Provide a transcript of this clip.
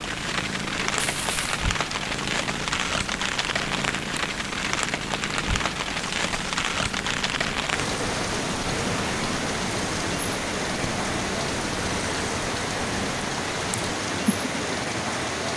(no speech)